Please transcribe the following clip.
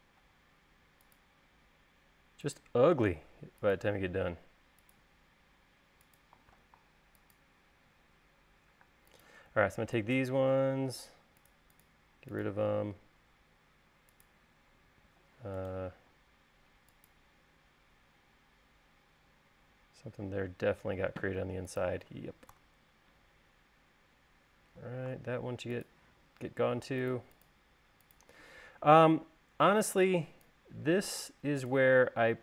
Just ugly by the time you get done. All right, so I'm gonna take these ones, get rid of them. Something there definitely got created on the inside. Yep. All right, that one should get gone too. Honestly, this is where I